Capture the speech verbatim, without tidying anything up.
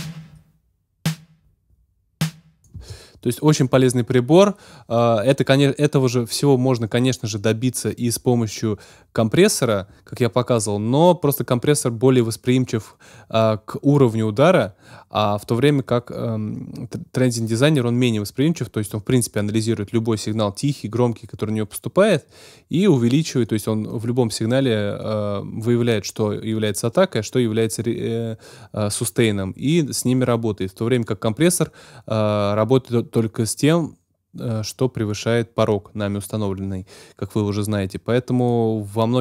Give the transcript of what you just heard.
То есть очень полезный прибор. Это, конечно, этого же всего можно, конечно же, добиться и с помощью компрессора, как я показывал, но просто компрессор более восприимчив к уровню удара, а в то время как трензинг-дизайнер, он менее восприимчив, то есть он, в принципе, анализирует любой сигнал тихий, громкий, который у него поступает, и увеличивает, то есть он в любом сигнале выявляет, что является атакой, а что является сустейном, и с ними работает, в то время как компрессор работает только с тем, что превышает порог нами установленный, как вы уже знаете. Поэтому во многих